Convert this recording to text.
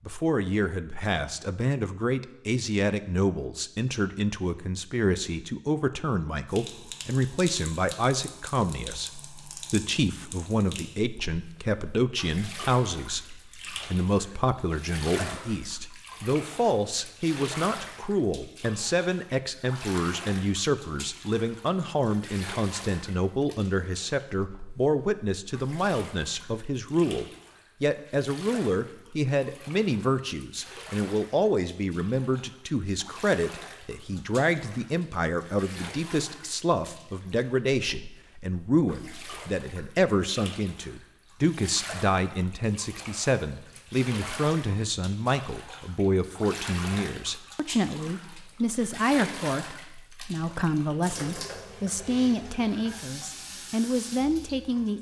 Before a year had passed, a band of great Asiatic nobles entered into a conspiracy to overturn Michael and replace him by Isaac Comnenus, the chief of one of the ancient Cappadocian houses, and the most popular general of the East. Though false, he was not cruel, and 7 ex-emperors and usurpers living unharmed in Constantinople under his scepter bore witness to the mildness of his rule. Yet, as a ruler, he had many virtues, and it will always be remembered to his credit that he dragged the empire out of the deepest slough of degradation and ruin that it had ever sunk into. Ducas died in 1067, leaving the throne to his son Michael, a boy of 14 years. Fortunately, Mrs. Eyrecourt, now convalescent, was staying at 10 Acres, and was then taking the